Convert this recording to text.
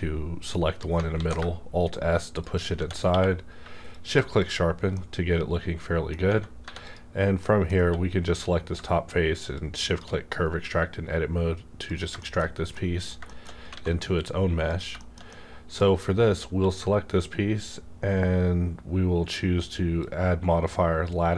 to select the one in the middle, Alt-S to push it inside, Shift-click Sharpen to get it looking fairly good. And from here we can just select this top face and Shift-click Curve Extract in Edit mode to just extract this piece into its own mesh. So for this, we'll select this piece and we will choose to add modifier lattice